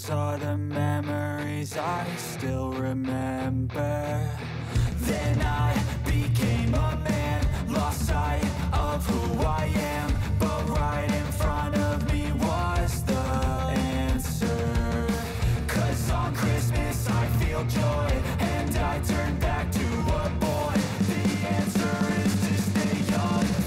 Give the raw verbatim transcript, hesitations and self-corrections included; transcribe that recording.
All the memories I still remember. Then I became a man, lost sight of who I am, but right in front of me was the answer. Cause on Christmas I feel joy, and I turn back to a boy. The answer is to stay young.